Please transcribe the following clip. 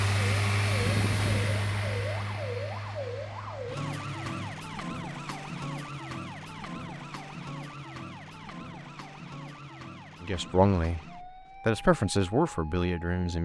Guessed wrongly that his preferences were for billiard rooms and